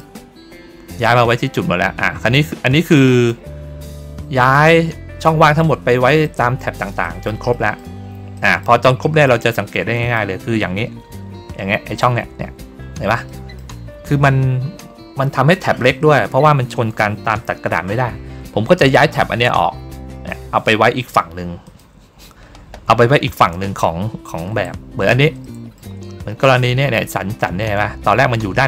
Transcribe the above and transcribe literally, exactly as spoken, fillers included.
ย้ายมาไว้ที่จุดหมดแล้วอ่ะคราวนี้อันนี้คือย้ายช่องว่างทั้งหมดไปไว้ตามแท็บต่างๆจนครบแล้วอ่ะพอจนครบเนี่ยเราจะสังเกตได้ง่ายๆเลยคืออย่างนี้อย่างเงี้ยไอช่องเนี้ยเนี่ยเห็นปะคือมันมันทำให้แท็บเล็กด้วยเพราะว่ามันชนกันตามตัดกระดาษไม่ได้ผมก็จะย้ายแท็บอันนี้ออกเอาไปไว้อีกฝั่งหนึ่งเอาไปไว้อีกฝั่งหนึ่งของของแบบเหมือนอันนี้เหมือนกรณีเนี้ยเนี่ยสันสันเนี่ยใช่ปะตอนแรกมันอยู่ด้าน